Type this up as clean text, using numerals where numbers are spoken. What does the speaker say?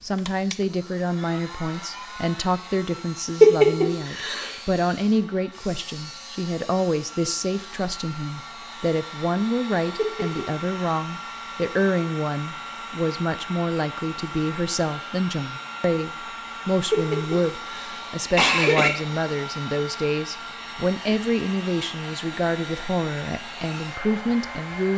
Sometimes they differed on minor points, and talked their differences lovingly out. But on any great question she had always this safe trust in him, that if one were right and the other wrong, the erring one was much more likely to be herself than John. Brave most women would, especially wives and mothers in those days, when every innovation was regarded with horror, and improvement and ruin